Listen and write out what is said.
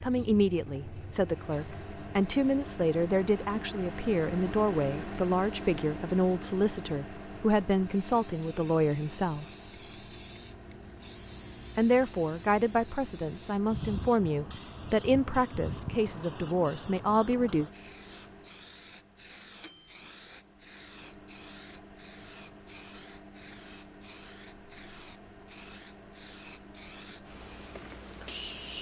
"Coming immediately," said the clerk, and 2 minutes later there did actually appear in the doorway the large figure of an old solicitor who had been consulting with the lawyer himself. And therefore, guided by precedents, I must inform you that in practice cases of divorce may all be reduced